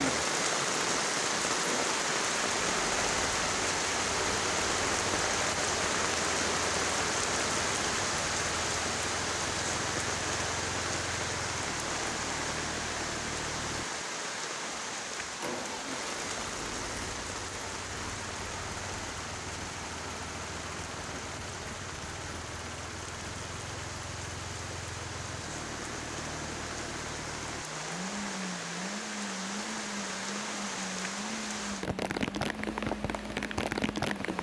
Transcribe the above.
(no speech)